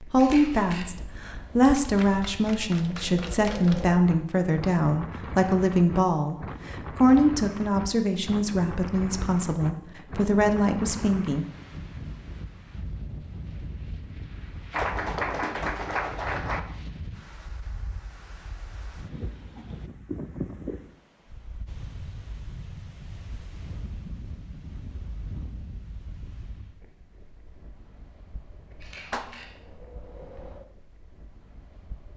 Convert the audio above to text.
Holding fast, lest a rash motion should set him bounding further down, like a living ball, Corning took an observation as rapidly as possible, for the red light was fading.